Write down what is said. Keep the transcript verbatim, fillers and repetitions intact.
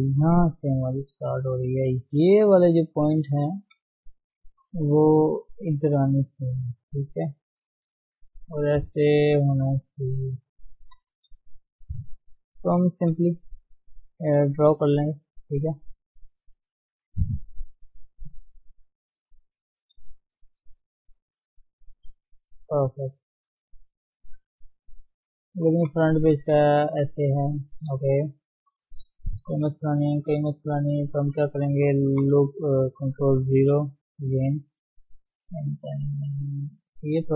यहाँ से हमारी स्टार्ट हो रही है। ये वाले जो पॉइंट हैं वो इधर आने चाहिए, ठीक है, और ऐसे होना चाहिए। तो हम सिंपली ड्रॉ कर लेंगे, ठीक है। परफेक्ट। लेकिन फ्रंट पेज का ऐसे है, ओके, कोई मसला नहीं, कोई मसला नहीं। तो हम क्या करेंगे, लूप कंट्रोल जीरो अगेन, ये तो